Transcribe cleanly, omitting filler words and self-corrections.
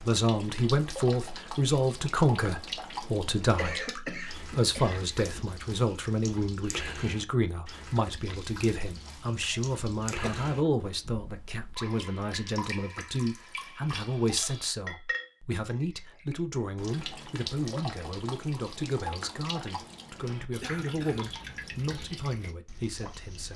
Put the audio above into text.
Thus armed, he went forth, resolved to conquer or to die, as far as death might result from any wound which Mrs. Greenow might be able to give him. I'm sure for my part I've always thought the captain was the nicer gentleman of the two, and have always said so. We have a neat little drawing room with a bow window overlooking Dr. Gabell's garden. Going to be afraid of a woman? Not if I know it, he said to himself.